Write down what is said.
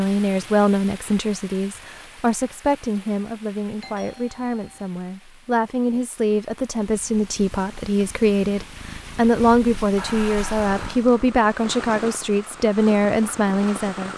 millionaire's well-known eccentricities, or suspecting him of living in quiet retirement somewhere, laughing in his sleeve at the tempest in the teapot that he has created, and that long before the 2 years are up, he will be back on Chicago streets, debonair and smiling as ever.